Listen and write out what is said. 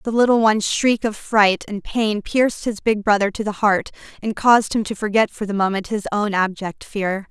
The little one's shriek of fright and pain pierced his big brother to the heart and caused him to forget for the moment his own abject fear.